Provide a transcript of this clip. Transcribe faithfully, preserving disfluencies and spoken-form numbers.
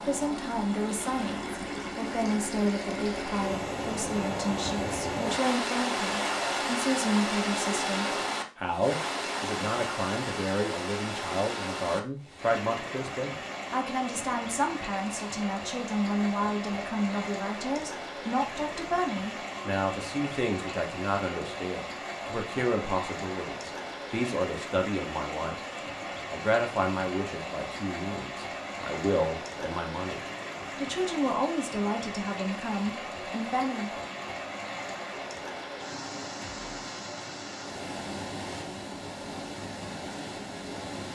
For some time there was silence. My family stared at the big, quiet, closely written sheets, which were in front of me, and Susan looked at her sister. How? Is it not a crime to bury a living child in a garden? Cried Mark crisply. I can understand some parents letting their children run wild and become novel writers, not Doctor Burnham. Now, to see things which I cannot understand, to procure impossibilities, these are the study of my life. I gratify my wishes by two means, my will and my money. The children were always delighted to have them come, and Fanny...